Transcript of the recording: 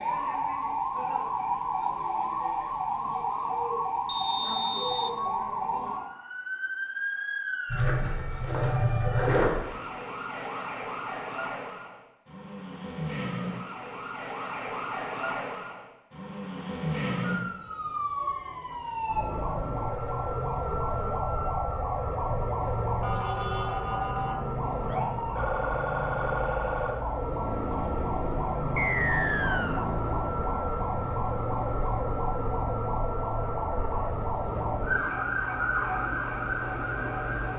(no speech)